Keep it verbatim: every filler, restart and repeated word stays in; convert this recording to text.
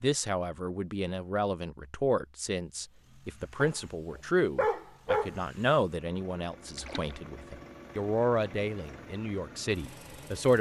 This, however, would be an irrelevant retort, since, if the principle were true, I could not know that anyone else is acquainted with him. Aurora Daily in New York City, a sort of